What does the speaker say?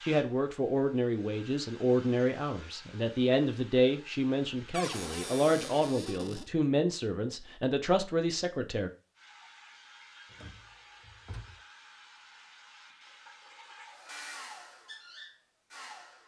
She had worked for ordinary wages and ordinary hours, and at the end of the day, she mentioned casually a large automobile with 2 men servants and a trustworthy secretary.